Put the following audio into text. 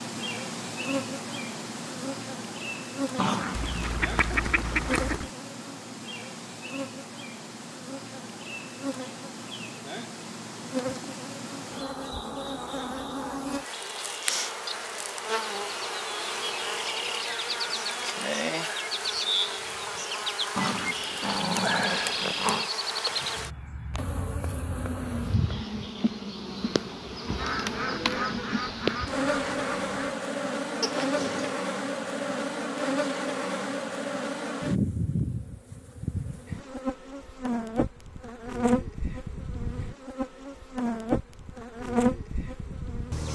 (no speech)